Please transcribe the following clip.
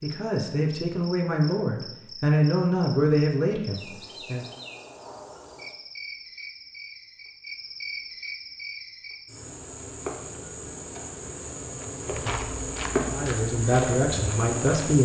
Because they have taken away my Lord, and I know not where they have laid him. In that direction might thus be